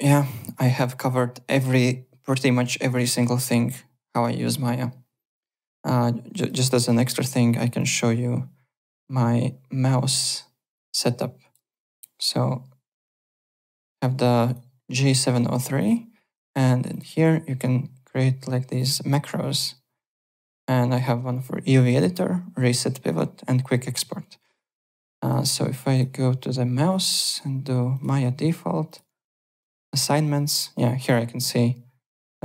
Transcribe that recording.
Yeah, I have covered pretty much every single thing, how I use Maya. Just as an extra thing, I can show you my mouse setup. So I have the G703, and in here you can create like these macros. And I have one for EUV editor, reset pivot, and quick export. So if I go to the mouse and do Maya default, assignments, yeah, here I can see